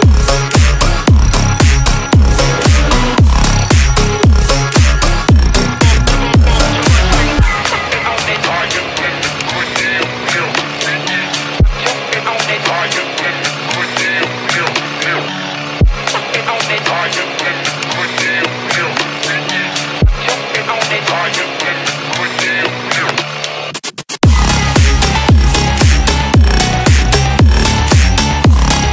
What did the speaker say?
(no speech)